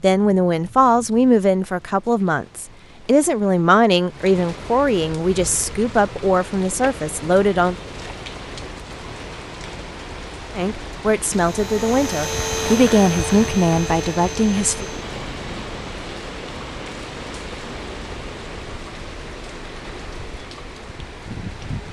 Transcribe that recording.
Then when the wind falls, we move in for a couple of months. It isn't really mining or even quarrying. We just scoop up ore from the surface, load it on tank where it's smelted through the winter. He began his new command by directing his